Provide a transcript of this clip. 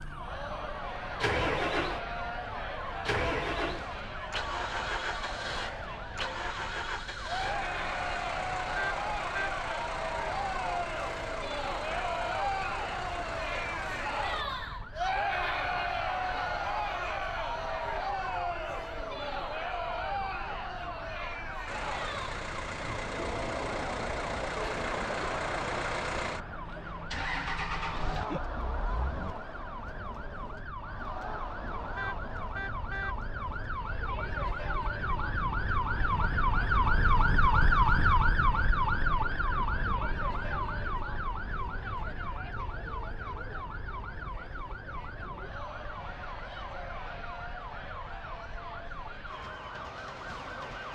(no speech)